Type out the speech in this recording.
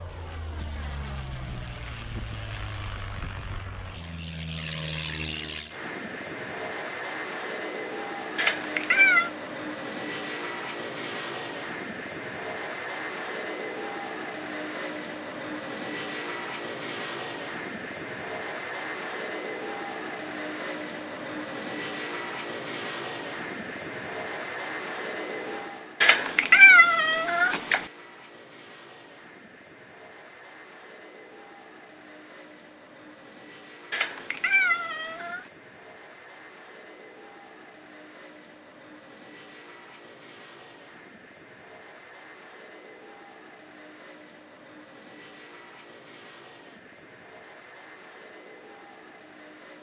(no speech)